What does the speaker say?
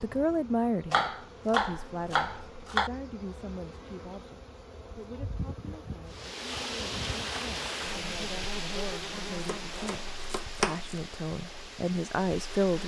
The girl admired him, loved his flattery, desired to be someone's chief object, but would have compromised his passionate tone, and his eyes filled